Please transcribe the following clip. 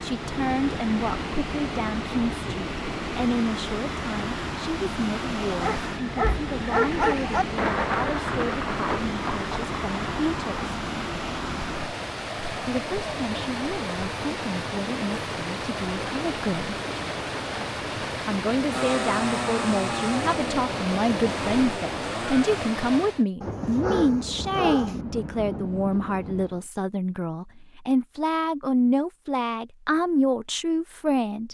She turned and walked quickly down King Street, and in a short time she was near the wharf and could see the long building where her father stored the cotton he purchased from the planters. For the first time she realized something important in this world to be all good. I'm going to sail down to Fort Moultrie and have a talk with my good friends there, and you can come with me. Mean shame, declared the warm-hearted little Southern girl, and flag or no flag, I'm your true friend.